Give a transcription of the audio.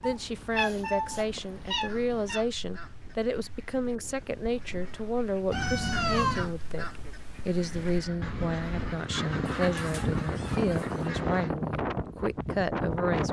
Then she frowned in vexation at the realization that it was becoming second nature to wonder what Prissy Hampton would think. It is the reason why I have not shown pleasure I did not feel in his writing me. Quick cut of a razor.